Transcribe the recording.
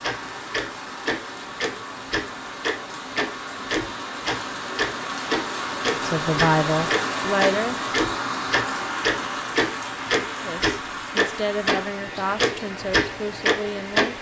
Survival lighter. Instead of having your thoughts conserve exclusively inward.